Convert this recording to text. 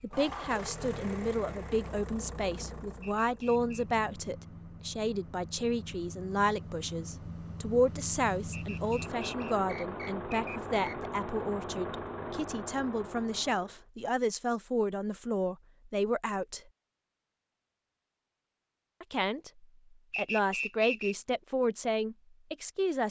The big house stood in the middle of a big open space with wide lawns about it, shaded by cherry trees and lilac bushes. Toward the south, an old-fashioned garden, and back of that the apple orchard. Kitty tumbled from the shelf. The others fell forward on the floor. They were out. "I can't." At last the Grey Goose stepped forward, saying, "Excuse us,